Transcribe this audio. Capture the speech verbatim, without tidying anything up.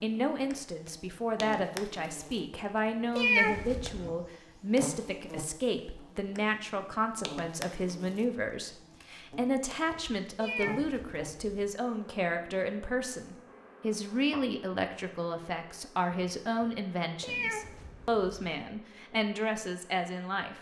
In no instance before that of which I speak have I known the habitual, mystific escape, the natural consequence of his maneuvers, an attachment of the ludicrous to his own character and person. His really electrical effects are his own inventions. Clothes man, and dresses as in life.